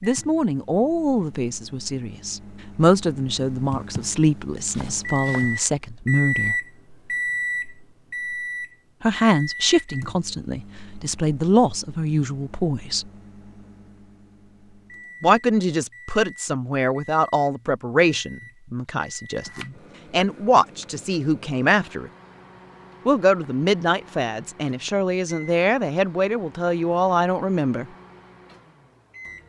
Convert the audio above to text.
This morning, all the faces were serious. Most of them showed the marks of sleeplessness following the second murder. Her hands, shifting constantly, displayed the loss of her usual poise. Why couldn't you just put it somewhere without all the preparation? Mackay suggested. And watch to see who came after it. We'll go to the midnight fads, and if Shirley isn't there, the head waiter will tell you all I don't remember.